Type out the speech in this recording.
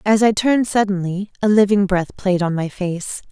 As I turned suddenly, a living breath played on my face.